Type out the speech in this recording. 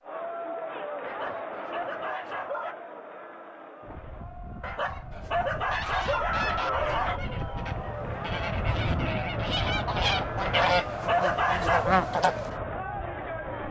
(no speech)